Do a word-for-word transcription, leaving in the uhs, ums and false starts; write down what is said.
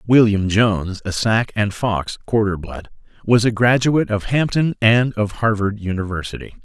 William Jones, a Sack and Fox quarterblood, was a graduate of Hampton and of Harvard University.